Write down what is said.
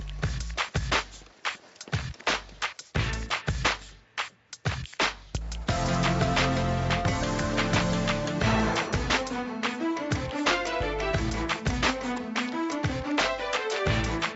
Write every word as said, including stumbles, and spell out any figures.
(no speech)